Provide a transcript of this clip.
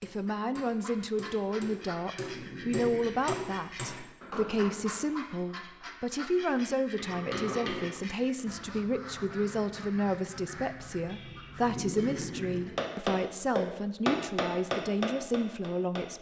If a man runs into a door in the dark, we know all about that. The case is simple. But if he runs overtime at his office and hastens to be rich with the result of a nervous dyspepsia, that is a mystery, by itself, and neutralize the dangerous inflow along its